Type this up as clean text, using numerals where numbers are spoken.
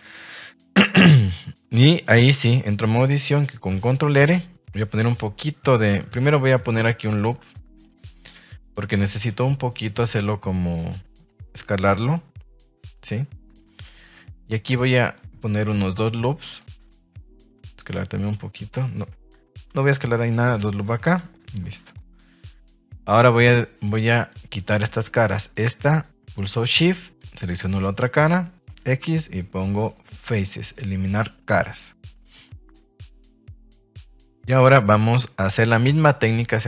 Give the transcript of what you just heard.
Y ahí sí, entro en modo edición, que con control R voy a poner un poquito de... Primero voy a poner aquí un loop, porque necesito un poquito hacerlo como escalarlo, ¿sí? Y aquí voy a poner unos 2 loops. Escalar también un poquito. No voy a escalar ahí nada, 2 loops acá. Y listo. Ahora voy a quitar estas caras. Esta, pulso Shift, selecciono la otra cara, X y pongo Faces, eliminar caras. Y ahora vamos a hacer la misma técnica.